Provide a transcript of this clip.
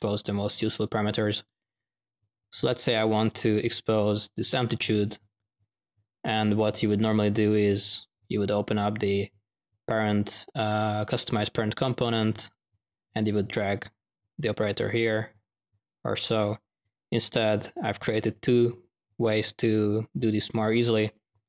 expose the most useful parameters. So let's say I want to expose this amplitude, and what you would normally do is you would open up the parent customized parent component, and you would drag the operator here or so. Instead, I've created two ways to do this more easily.